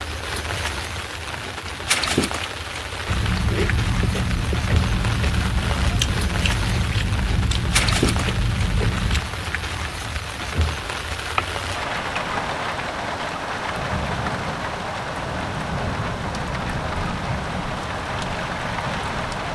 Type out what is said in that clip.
(no speech)